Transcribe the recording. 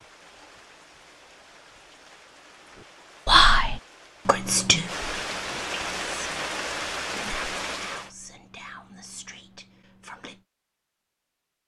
Why? Good stew. House and down the street from